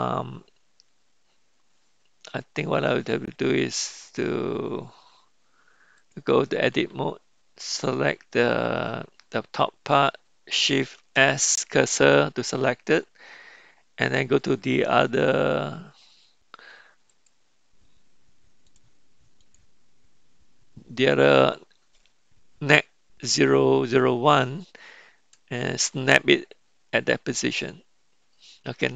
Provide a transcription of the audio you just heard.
I think what I would have to do is to go to edit mode, select the top part, Shift S cursor to select it, and then go to the other neck 001 and snap it at that position. Okay.